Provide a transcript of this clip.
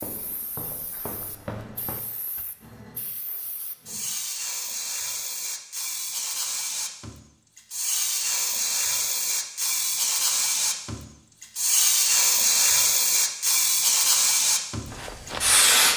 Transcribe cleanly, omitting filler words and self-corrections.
(no speech)